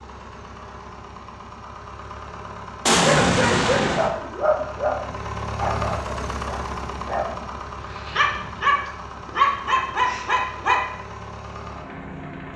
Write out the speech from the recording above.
(no speech)